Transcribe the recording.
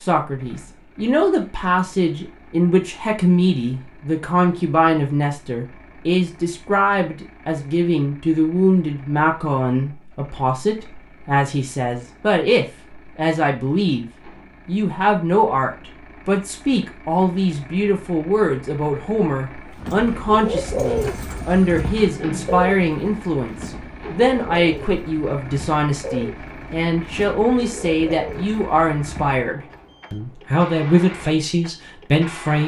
Socrates, you know the passage in which Hecamede, the concubine of Nestor, is described as giving to the wounded Machaon a posset, as he says, "But if, as I believe, you have no art, but speak all these beautiful words about Homer unconsciously under his inspiring influence, then I acquit you of dishonesty, and shall only say that you are inspired." How their withered faces, bent frames,